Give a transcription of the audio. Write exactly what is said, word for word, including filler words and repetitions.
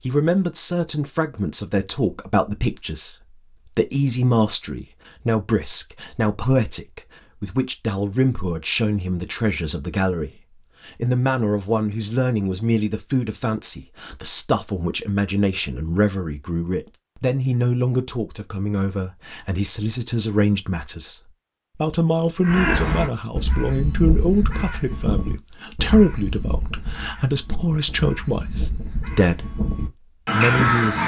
He remembered certain fragments of their talk about the pictures, the easy mastery, now brisk, now poetic, with which Dalrymple had shown him the treasures of the gallery, in the manner of one whose learning was merely the food of fancy, the stuff on which imagination and reverie grew rich. Then he no longer talked of coming over, and his solicitors arranged matters. About a mile from me was a manor house belonging to an old Catholic family, terribly devout, and as poor as church mice. Dead. Many years